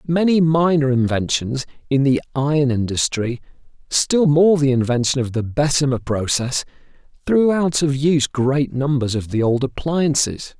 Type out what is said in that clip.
Many minor inventions in the iron industry, still more the invention of the Bessemer process, threw out of use great numbers of the old appliances.